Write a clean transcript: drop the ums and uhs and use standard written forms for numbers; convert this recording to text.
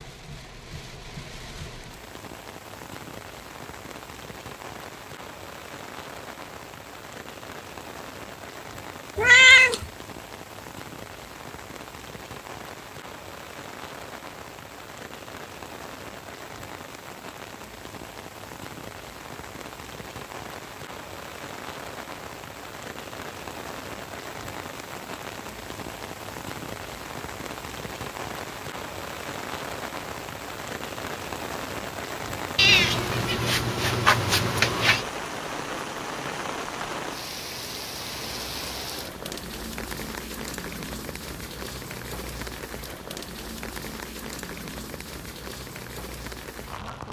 (no speech)